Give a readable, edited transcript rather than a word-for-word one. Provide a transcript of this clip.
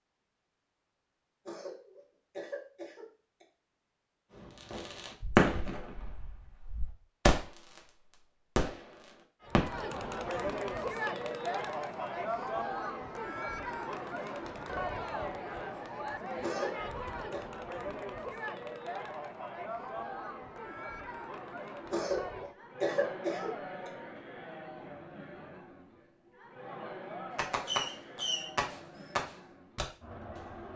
(no speech)